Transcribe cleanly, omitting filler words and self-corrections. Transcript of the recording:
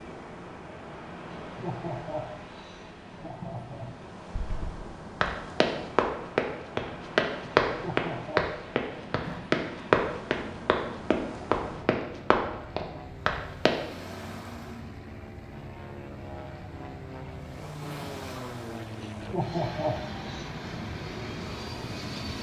(no speech)